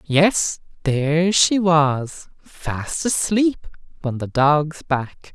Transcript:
Yes, there she was, fast asleep on the dog's back.